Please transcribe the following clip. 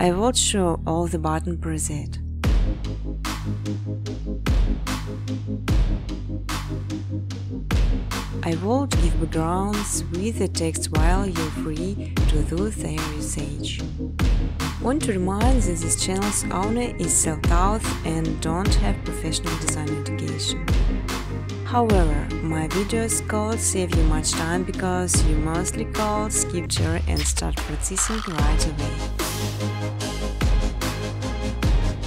I won't show all the button preset. I won't give backgrounds with the text while you're free to do their usage. Want to remind that this channel's owner is self-taught and don't have professional design education. However, my videos could save you much time because you mostly could skip Jerry and start practicing right away.